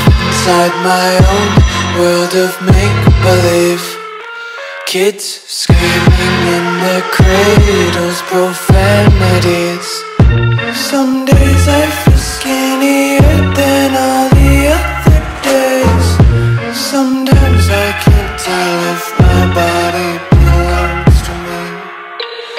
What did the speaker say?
inside my own world of make-believe. Kids screaming in their cradles, profanities. Some days I feel skinnier than all the other days. Sometimes I can't tell if my body